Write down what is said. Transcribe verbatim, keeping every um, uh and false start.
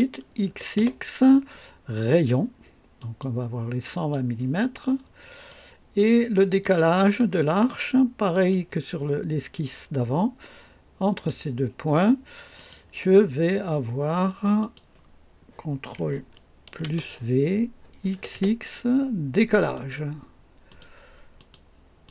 X X rayon, donc on va avoir les cent vingt millimètres, et le décalage de l'arche, pareil que sur l'esquisse d'avant, entre ces deux points, je vais avoir contrôle plus V, X X, décalage.